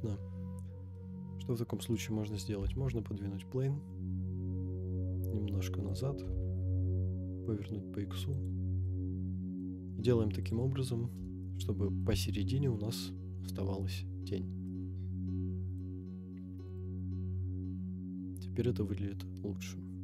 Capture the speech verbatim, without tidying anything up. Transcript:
понятно. Что в таком случае можно сделать? Можно подвинуть плейн немножко назад, повернуть по иксу. Делаем таким образом, чтобы посередине у нас оставалась тень. Теперь это выглядит лучше.